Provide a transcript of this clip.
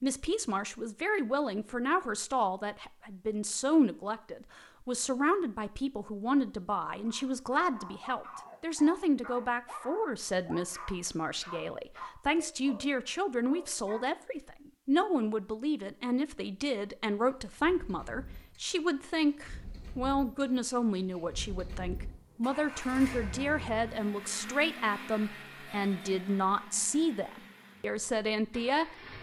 Miss Peasemarsh was very willing, for now her stall, that had been so neglected, was surrounded by people who wanted to buy, and she was glad to be helped. "There's nothing to go back for," said Miss Peasemarsh gaily. "Thanks to you dear children, we've sold everything." No one would believe it, and if they did, and wrote to thank Mother, she would think, well, goodness only knew what she would think. Mother turned her dear head and looked straight at them, and did not see them. "Here," said Anthea,